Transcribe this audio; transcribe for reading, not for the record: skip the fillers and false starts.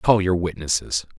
Call your witnesses.